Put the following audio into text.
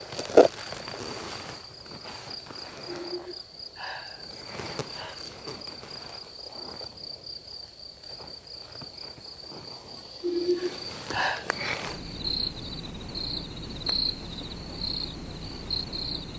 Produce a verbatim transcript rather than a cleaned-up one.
(no speech)